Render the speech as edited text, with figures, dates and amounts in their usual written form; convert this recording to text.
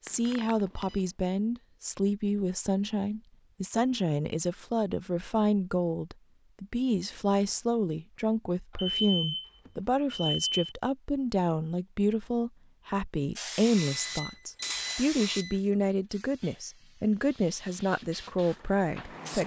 See how the poppies bend, sleepy with sunshine. The sunshine is a flood of refined gold. The bees fly slowly, drunk with perfume. The butterflies drift up and down like beautiful, happy, aimless thoughts. Beauty should be united to goodness, and goodness has not this cruel pride.